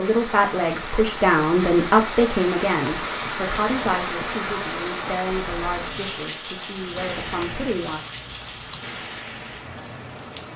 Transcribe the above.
little fat legs pushed down, then up they came again. But Hari's eyes were too busy in staring at the large dishes to see where the plum pudding was.